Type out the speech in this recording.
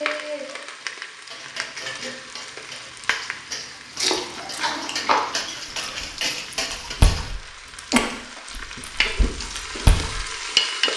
(no speech)